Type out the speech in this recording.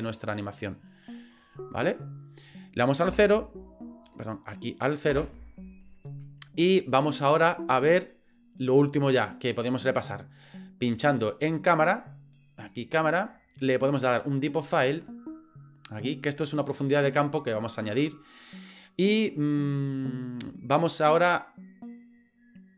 nuestra animación. ¿Vale? Le damos al 0. Perdón, aquí al 0. Y vamos ahora a ver lo último ya que podemos repasar. Pinchando en cámara, aquí cámara, le podemos dar un tipo file, aquí, que esto es una profundidad de campo que vamos a añadir. Y vamos ahora